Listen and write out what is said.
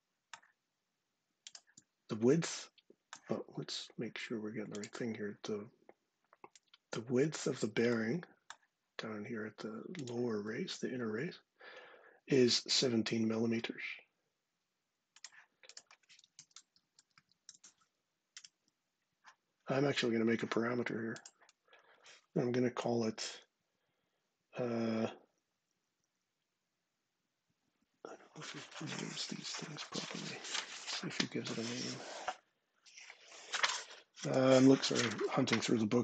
the width, let's make sure we're getting the right thing here. The width of the bearing down here at the lower race, the inner race, is 17 millimeters. I'm actually going to make a parameter here. I'm going to call it, I don't know if it names these things properly. See if it gives it a name. I'm hunting through the book